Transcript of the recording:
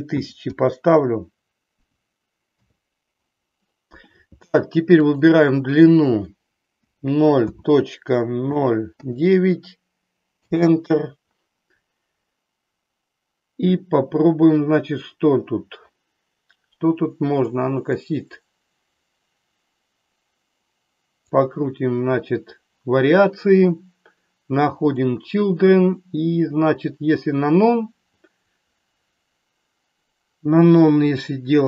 1000 поставлю. Так, теперь выбираем длину 0.09, Enter. И попробуем, значит, что тут. Что тут можно? А ну-ка, сит. Покрутим, значит, вариации. Находим children. И, значит, если на non, если делать